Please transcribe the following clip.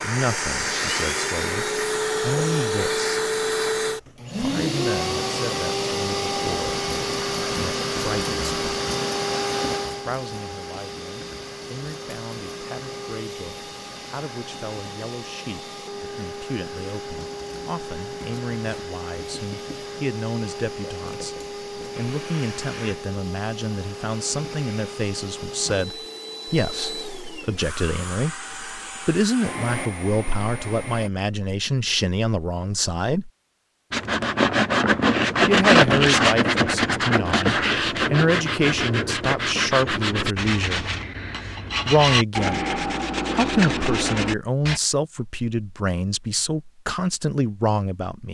Nothing, she said slowly. Only this. 5 men had said that to me before, and it frightens me. Browsing in her library, Henry found a tattered gray book, out of which fell a yellow sheet that he impudently opened. Often, Amory met wives whom he had known as debutantes, and looking intently at them imagined that he found something in their faces which said, "Yes," objected Amory, "but isn't it lack of willpower to let my imagination shinny on the wrong side?" She had had a hurried life from 69, and her education had stopped sharply with her leisure. Wrong again. How can a person of your own self-reputed brains be so constantly wrong about me?